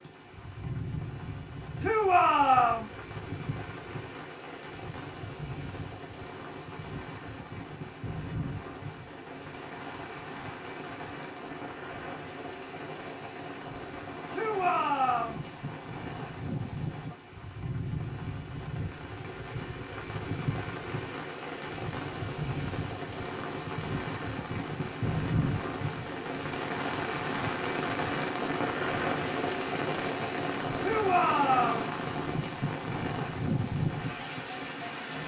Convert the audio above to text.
(no speech)